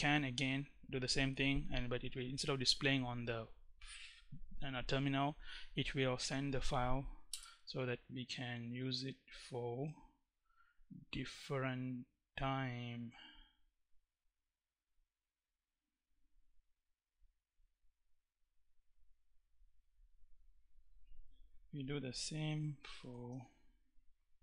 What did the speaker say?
can again do the same thing, but it will, instead of displaying on the terminal, it will send the file so that we can use it for different time. We do the same for